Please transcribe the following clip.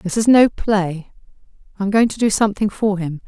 This is no play. I'm going to do something for him.